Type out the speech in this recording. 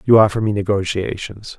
you offer me negotiations.